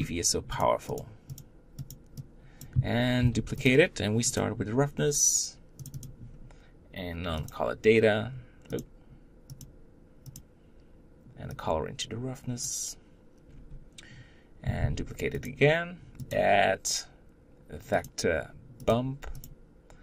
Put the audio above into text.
Eevee is so powerful. And duplicate it, and we start with the roughness, and call it data, and the color into the roughness, and duplicate it again, add vector bump,